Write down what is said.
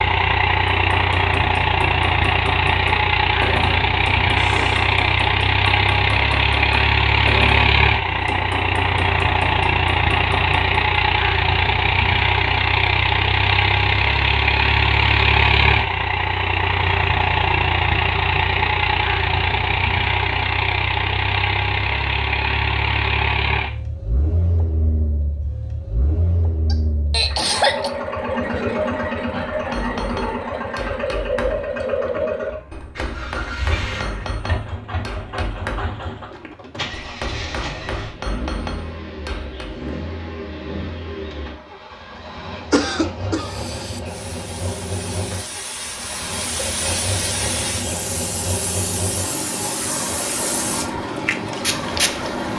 (no speech)